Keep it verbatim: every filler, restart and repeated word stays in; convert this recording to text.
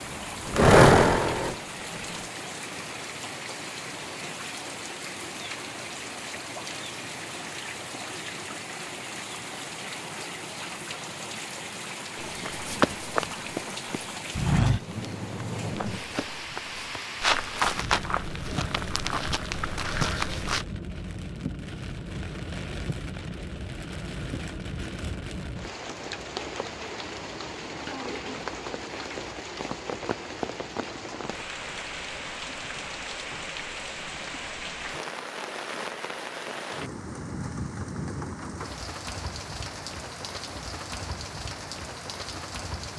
(no speech)